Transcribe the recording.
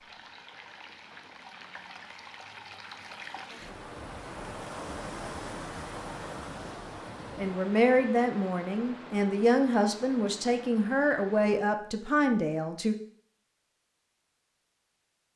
And were married that morning, and the young husband was taking her away up to Pinedale to